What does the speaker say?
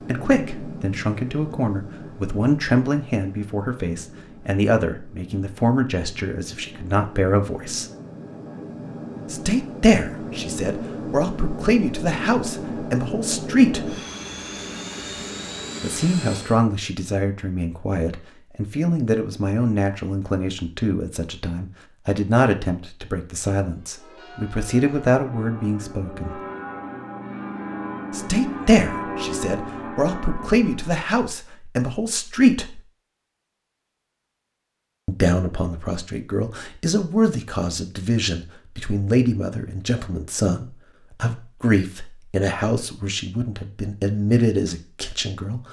and quick, then shrunk into a corner, with one trembling hand before her face, and the other making the former gesture as if she could not bear a voice. "Stay there," she said, "or I'll proclaim you to the house and the whole street." But seeing how strongly she desired to remain quiet, and feeling that it was my own natural inclination too at such a time, I did not attempt to break the silence. We proceeded without a word being spoken. "Stay there," she said, "or I'll proclaim you to the house and the whole street." Down upon the prostrate girl is a worthy cause of division between lady mother and gentleman's son, of grief in a house where she wouldn't have been admitted as a kitchen girl,